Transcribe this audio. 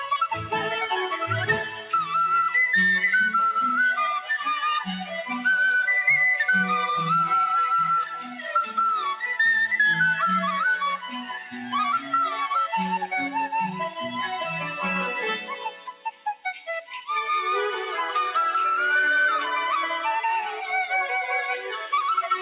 (no speech)